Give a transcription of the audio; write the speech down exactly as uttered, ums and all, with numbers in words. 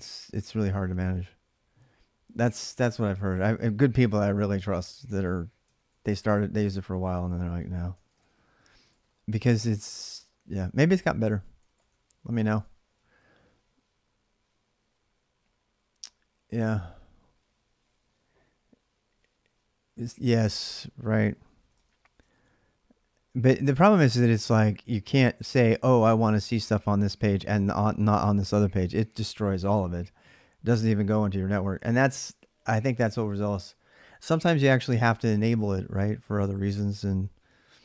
it's it's really hard to manage. That's that's what I've heard. I, good people I really trust that are they started they use it for a while and then they're like no, because it's yeah maybe it's gotten better. Let me know. Yeah. It's, yes, right. But the problem is that it's like you can't say, oh, I want to see stuff on this page and not, not on this other page. It destroys all of it. It doesn't even go into your network. And that's, I think that's overzealous. Sometimes you actually have to enable it, right, for other reasons. And